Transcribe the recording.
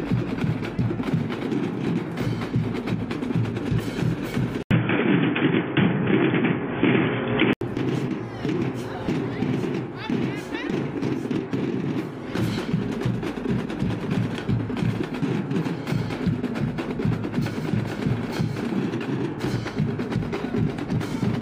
(no speech)